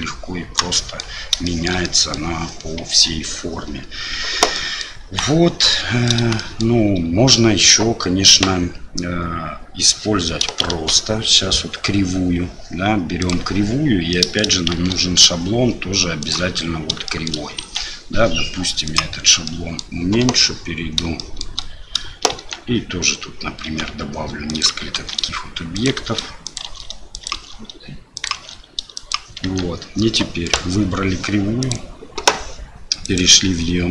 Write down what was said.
легко и просто меняется она по всей форме. Вот, ну, можно еще, конечно, использовать просто. Сейчас вот кривую, да, берем кривую, и опять же нам нужен шаблон, тоже обязательно вот кривой. Да, допустим, я этот шаблон уменьшу, перейду. И тоже тут, например, добавлю несколько таких вот объектов. Вот. И теперь выбрали кривую, перешли в ее